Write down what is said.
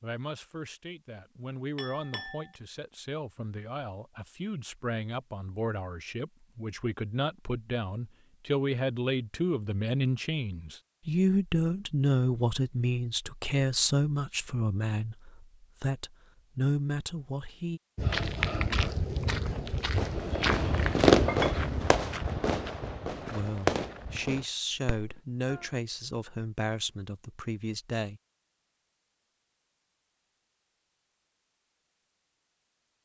But I must first state that, when we were on the point to set sail from the isle, a feud sprang up on board our ship, which we could not put down till we had laid 2 of the men in chains. You don't know what it means to care so much for a man, that, no matter what he... Well, she showed no traces of her embarrassment of the previous day.